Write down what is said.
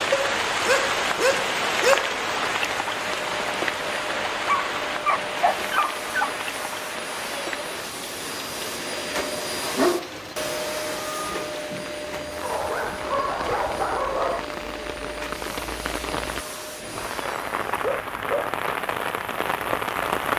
(no speech)